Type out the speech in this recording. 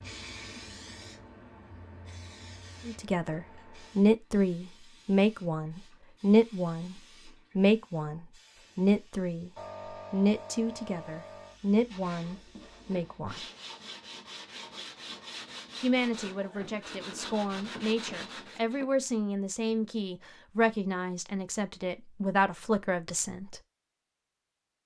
Together, knit 3, make 1, knit 1, make 1, knit 3, knit 2 together, knit 1, make 1. Humanity would have rejected it with scorn. Nature, everywhere singing in the same key, recognized and accepted it without a flicker of dissent.